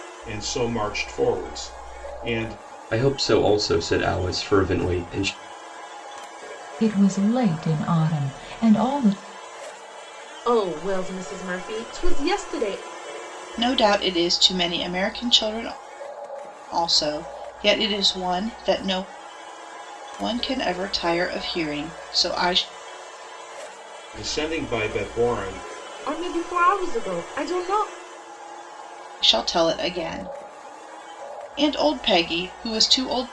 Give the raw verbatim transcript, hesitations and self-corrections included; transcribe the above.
and so marched forwards. And I hope so also, said Alice fervently. And she... It was late in autumn, and all the... Oh, wailed Missus Murphy, 'twas yesterday. No doubt it is to many American children also, yet it is one that no one can ever tire of hearing, so I... Sh Descending by Beth Warren... Or maybe four hours ago, I don't know. I shall tell it again. And old Peggy, who was too old